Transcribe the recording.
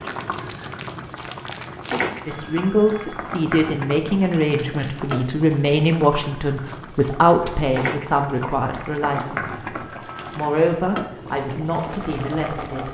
Ms. Ringgold succeeded in making an arrangement for me to remain in Washington without paying the sum required for a license. Moreover, I was not to be molested.